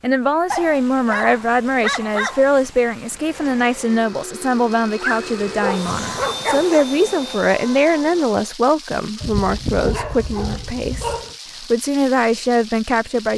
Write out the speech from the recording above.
An involuntary murmur of admiration at his fearless bearing escaped from the knights and nobles assembled round the couch of the dying monarch. Some have reason for it, and they are nonetheless welcome, remarked Rose, quickening her pace. Would sooner that I should have been captured by